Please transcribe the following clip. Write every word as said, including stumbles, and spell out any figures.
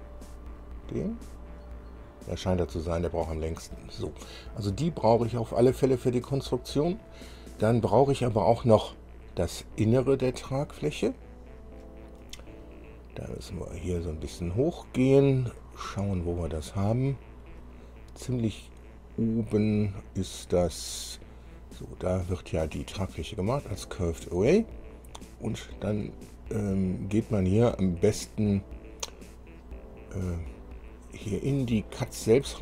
Den? Der scheint er zu sein, der braucht am längsten. So, also die brauche ich auf alle Fälle für die Konstruktion. Dann brauche ich aber auch noch das Innere der Tragfläche. Da müssen wir hier so ein bisschen hochgehen, schauen, wo wir das haben. Ziemlich oben ist das, so, da wird ja die Tragfläche gemacht als Curved Array. Und dann ähm, geht man hier am besten äh, hier in die Cut selbst